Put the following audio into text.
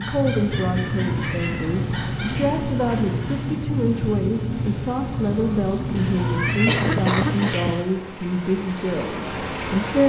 cold and dry clothes faces, dragged about his 52-inch waist a soft leather belt containing $8,000 in big bills, and carried